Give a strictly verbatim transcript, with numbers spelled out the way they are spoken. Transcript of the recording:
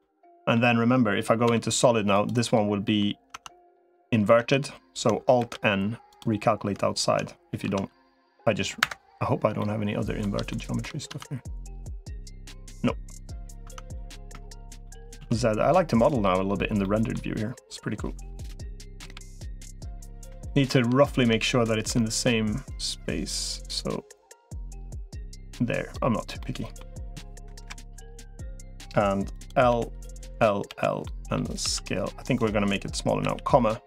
And then remember, if I go into solid now, this one will be inverted. So Alt N, recalculate outside. If you don't, I just, I hope I don't have any other inverted geometry stuff here. No. Z, I like to model now a little bit in the rendered view here. It's pretty cool. Need to roughly make sure that it's in the same space. So there, I'm not too picky. And L, L, L, and the scale. I think we're going to make it smaller now, comma.